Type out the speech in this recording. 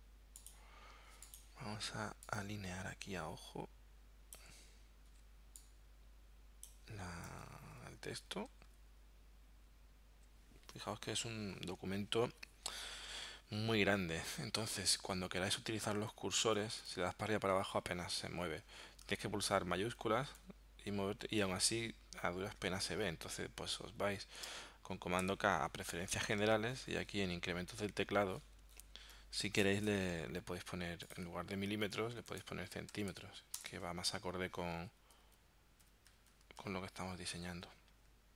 Vamos a alinear aquí a ojo el texto. Fijaos que es un documento muy grande, entonces cuando queráis utilizar los cursores, si le das para arriba para abajo apenas se mueve. Tienes que pulsar mayúsculas y moverte, y aún así a duras penas se ve. Entonces pues os vais con comando K a preferencias generales, y aquí en incrementos del teclado, si queréis le podéis poner, en lugar de milímetros, le podéis poner centímetros, que va más acorde con lo que estamos diseñando.